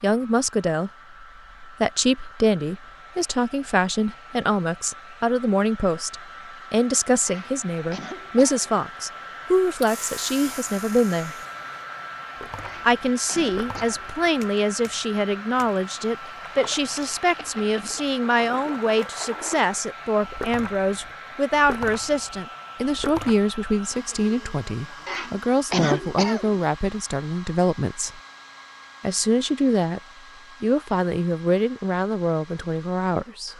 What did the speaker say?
young Muscadel, that cheap dandy, is talking fashion and almanacs out of the Morning Post, and discussing his neighbor, Mrs. Fox, who reflects that she has never been there. I can see, as plainly as if she had acknowledged it, that she suspects me of seeing my own way to success at Thorpe Ambrose without her assistance. In the short years between 16 and 20, a girl's love will undergo rapid and startling developments. As soon as you do that, you will find that you have ridden around the world in 24 hours.